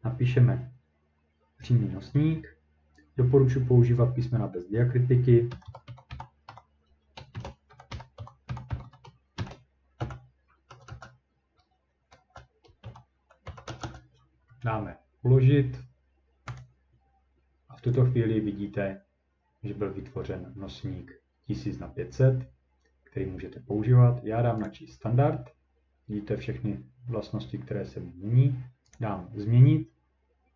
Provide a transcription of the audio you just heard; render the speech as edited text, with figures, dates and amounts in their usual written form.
napíšeme přímý nosník. Doporučuji používat písmena bez diakritiky. Dáme uložit a v tuto chvíli vidíte, že byl vytvořen nosník 1000×500, který můžete používat. Já dám načíst standard. Vidíte všechny vlastnosti, které se mění. Dám změnit